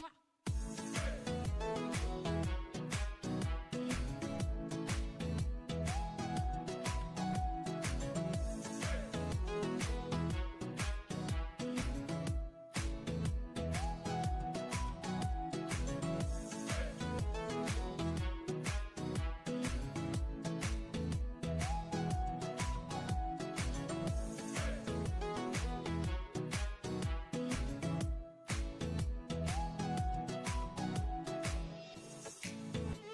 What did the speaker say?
(no speech)